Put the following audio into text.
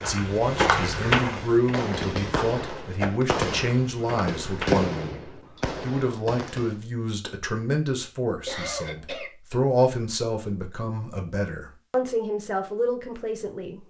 As he watched, his envy grew until he thought that he wished to change lives with one of them. He would have liked to have used a tremendous force, he said, throw off himself and become a better. Balancing himself a little complacently,